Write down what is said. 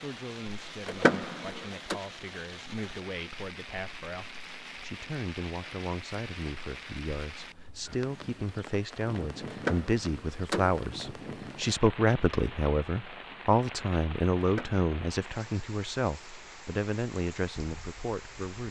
Poor Julian stood a moment, watching the tall figure as it moved away toward the taffrail. She turned and walked alongside of me for a few yards, still keeping her face downwards and busied with her flowers. She spoke rapidly, however, all the time in a low tone as if talking to herself, but evidently addressing the purport of her words